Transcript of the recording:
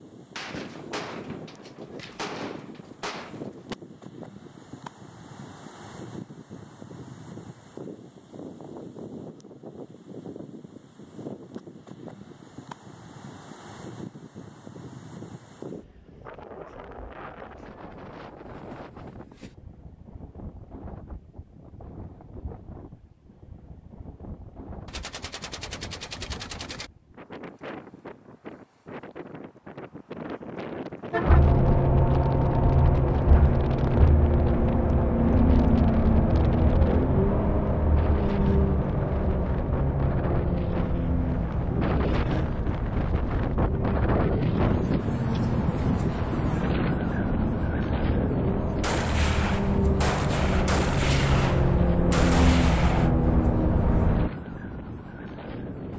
(no speech)